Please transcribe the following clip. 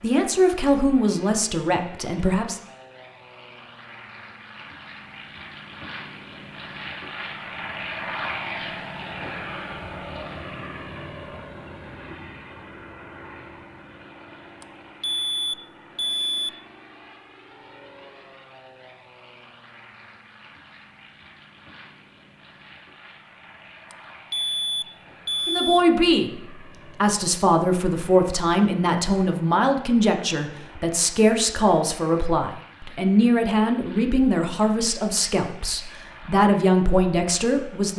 The answer of Calhoun was less direct, and perhaps... Can the boy be? Asked his father for the 4th time in that tone of mild conjecture that scarce calls for reply, and near at hand reaping their harvest of scalps. That of young Poindexter was